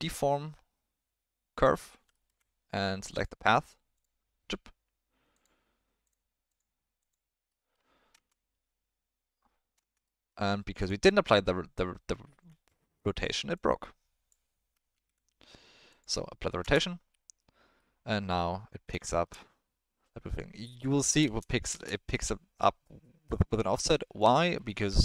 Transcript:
deform curve and select the path. And because we didn't apply the rotation, it broke. So apply the rotation, and now it picks up everything. You will see it picks it up with an offset. Why? Because